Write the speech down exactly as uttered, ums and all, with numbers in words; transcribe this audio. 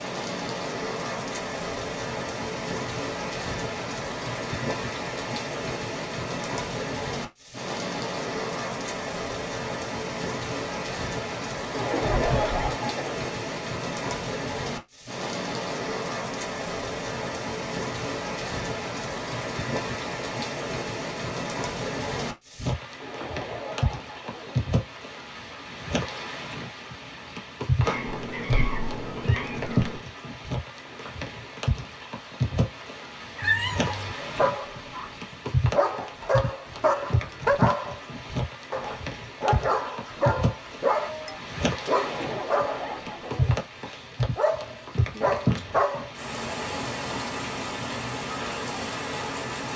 (no speech)